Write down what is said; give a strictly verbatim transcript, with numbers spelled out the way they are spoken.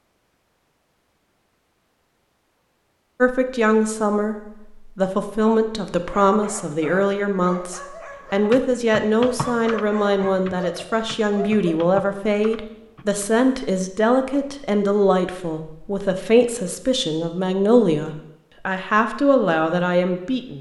Perfect young summer, the fulfillment of the promise of the earlier months, and with as yet no sign to remind one that its fresh young beauty will ever fade, the scent is delicate and delightful, with a faint suspicion of magnolia. I have to allow that I am beaten